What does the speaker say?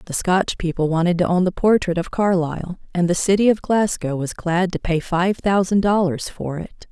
The Scotch people wanted to own the portrait of Carlyle, and the city of Glasgow was glad to pay $5,000 for it.